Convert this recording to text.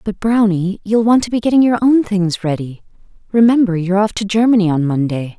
But Brownie, you'll want to be getting your own things ready. Remember, you're off to Germany on Monday.